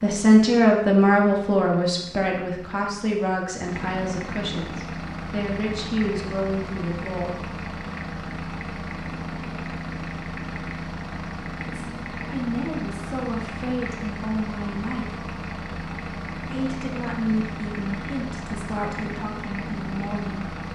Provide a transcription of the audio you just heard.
The center of the marble floor was spread with costly rugs and piles of cushions, their rich hues glowing through the gold. I never was so afraid in all my life. Fate did not need even a hint to start her talking in the morning.